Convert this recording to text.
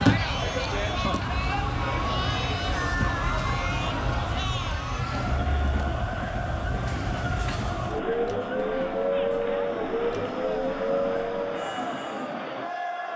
(no speech)